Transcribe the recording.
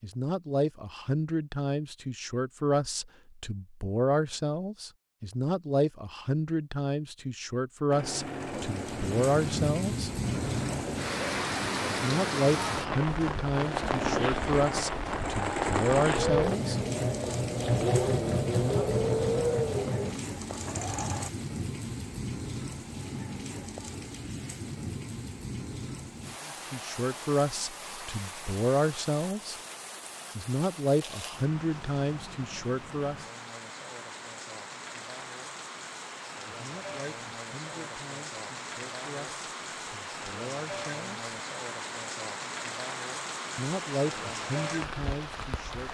Is not life 100 times too short for us to bore ourselves? Is not life 100 times too short for us to bore ourselves? Is not life 100 times too short for us to bore ourselves? Too short for us to bore ourselves? Is not life 100 times too short for us? Is not life 100 times too short for us to bore ourselves? Is not life 100 times too short